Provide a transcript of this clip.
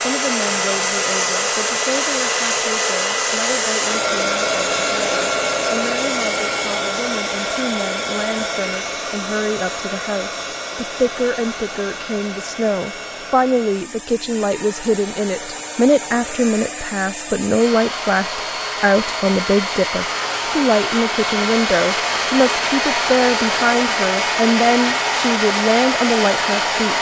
Some of the men rowed her over, but before they were halfway there another boat lay sailing across the harbour, and Mary Margaret saw a woman and 2 men land from it and hurry up to the house. But thicker and thicker came the snow. Finally the kitchen light was hidden in it. Minute after minute passed, but no light flashed out on the Big Dipper. The light in the kitchen window. She must keep it there behind her, and then she would land on the lighthouse steep.